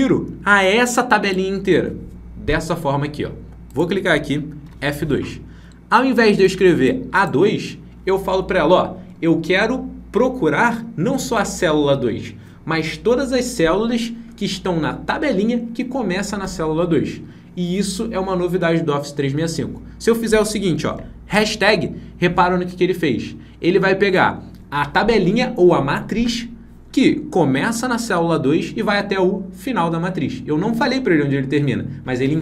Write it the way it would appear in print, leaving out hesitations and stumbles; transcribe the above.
a essa tabelinha inteira. Dessa forma aqui, ó. Vou clicar aqui, F2. Ao invés de eu escrever A2, eu falo para ela, ó, eu quero procurar não só a célula 2, mas todas as células que estão na tabelinha que começa na célula 2. E isso é uma novidade do Office 365. Se eu fizer o seguinte, ó, hashtag, repara no que ele fez. Ele vai pegar a tabelinha ou a matriz que começa na célula 2 e vai até o final da matriz. Eu não falei para ele onde ele termina, mas ele